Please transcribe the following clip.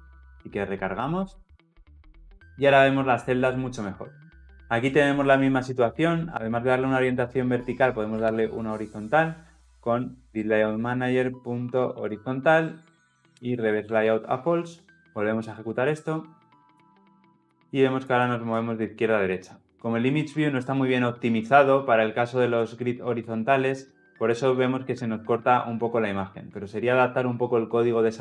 Así que recargamos. Y ahora vemos las celdas mucho mejor. Aquí tenemos la misma situación. Además de darle una orientación vertical, podemos darle una horizontal con bitLayoutManager.horizontal y reverse layout a false. Volvemos a ejecutar esto. Y vemos que ahora nos movemos de izquierda a derecha. Como el Image View no está muy bien optimizado para el caso de los grids horizontales, por eso vemos que se nos corta un poco la imagen. Pero sería adaptar un poco el código de esa